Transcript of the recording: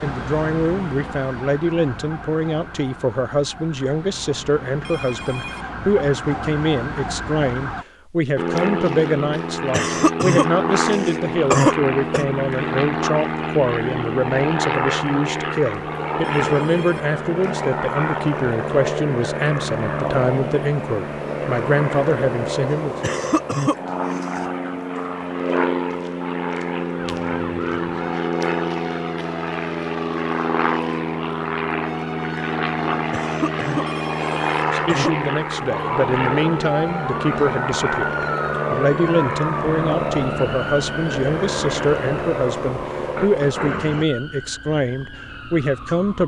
In the drawing room, we found Lady Linton pouring out tea for her husband's youngest sister and her husband, who, as we came in, exclaimed, "We have come to beg a night's life." We had not descended the hill before we came on an old chalk quarry and the remains of a disused kiln. It was remembered afterwards that the underkeeper in question was absent at the time of the inquiry, my grandfather having sent him with issued the next day, but in the meantime the keeper had disappeared. Lady Linton pouring out tea for her husband's youngest sister and her husband, who, as we came in, exclaimed, "We have come to